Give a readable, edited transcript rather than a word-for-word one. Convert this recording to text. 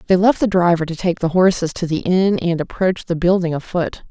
They left the driver to take the horses to the inn and approached the building afoot.